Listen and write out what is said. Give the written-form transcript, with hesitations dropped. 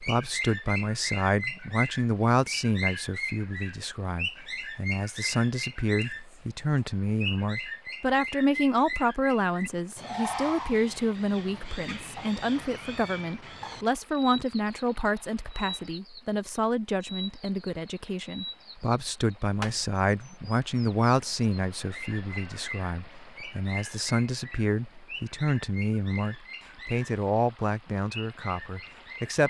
Bob stood by my side, watching the wild scene I'd so feebly described, and as the sun disappeared, he turned to me and remarked, "But after making all proper allowances, he still appears to have been a weak prince, and unfit for government, less for want of natural parts and capacity, than of solid judgment and a good education." Bob stood by my side, watching the wild scene I'd so feebly described, and as the sun disappeared, he turned to me and remarked, "Painted all black down to her copper, except